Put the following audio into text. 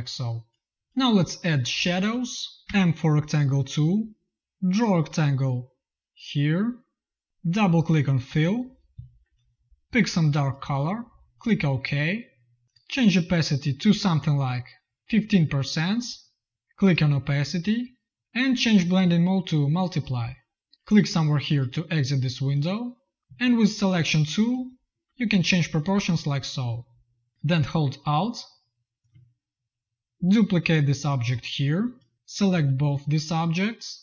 so. Now let's add shadows. M for rectangle tool, draw rectangle here, double click on fill, pick some dark color, click OK, change opacity to something like 15%, click on opacity, and change blending mode to multiply. Click somewhere here to exit this window, and with selection tool you can change proportions like so. Then hold Alt, duplicate this object here, select both these objects,